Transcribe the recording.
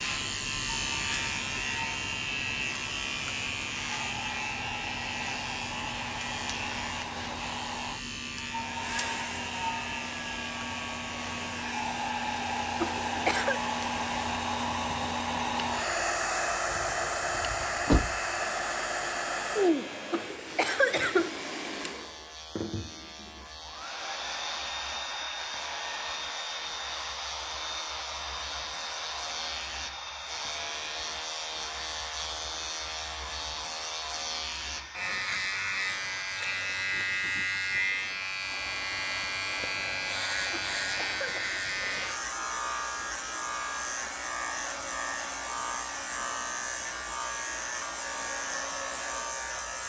(no speech)